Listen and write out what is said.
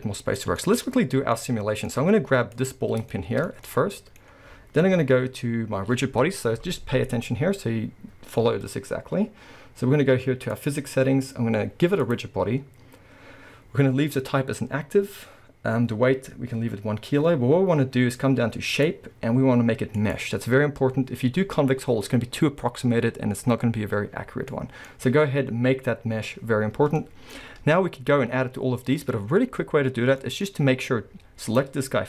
more space to work. So let's quickly do our simulation. So I'm going to grab this bowling pin here at first. Then I'm going to go to my rigid body. So just pay attention here so you follow this exactly. So we're going to go here to our physics settings. I'm going to give it a rigid body. We're going to leave the type as an active. The weight, we can leave it 1 kilo. But what we want to do is come down to shape and we want to make it mesh. That's very important. If you do convex hull, it's going to be too approximated and it's not going to be a very accurate one. So go ahead and make that mesh very important. Now we could go and add it to all of these, but a really quick way to do that is just to make sure, select this guy